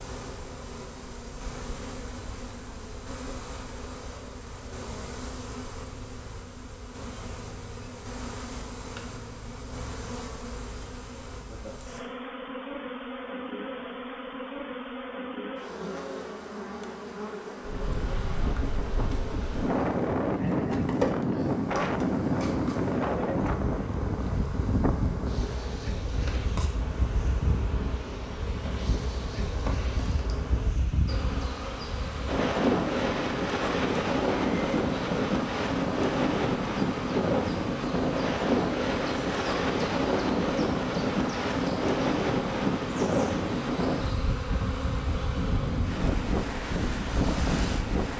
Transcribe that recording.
(no speech)